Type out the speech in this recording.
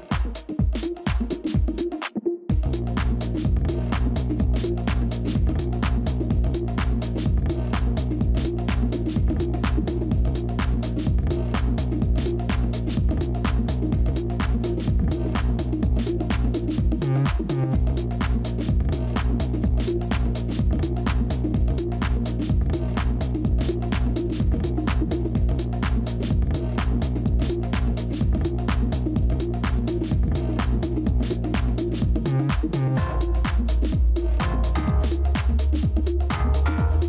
(no speech)